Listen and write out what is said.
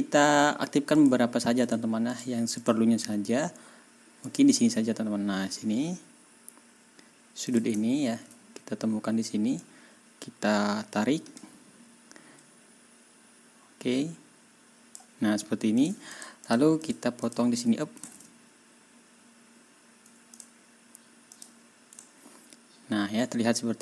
Kita aktifkan beberapa saja teman-teman, yang seperlunya saja. Mungkin di sini saja teman-teman. Nah, sini sudut ini ya, kita temukan di sini. Kita tarik. Oke. Nah, seperti ini. Lalu kita potong di sini up. Nah, ya terlihat seperti